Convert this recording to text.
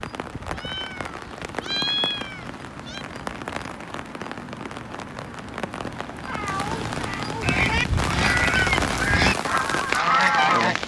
(no speech)